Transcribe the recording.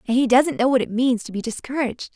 and he doesn't know what it means to be discouraged.